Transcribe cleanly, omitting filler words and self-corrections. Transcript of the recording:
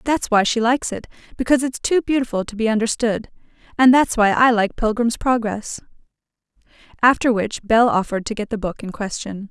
That's why she likes it, because it's too beautiful to be understood. And that's why I like Pilgrim's Progress." After which, Belle offered to get the book in question.